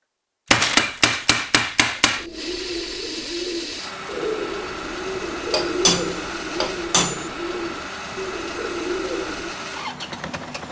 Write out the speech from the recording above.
(no speech)